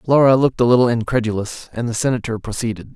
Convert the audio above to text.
Laura looked a little incredulous, and the senator proceeded.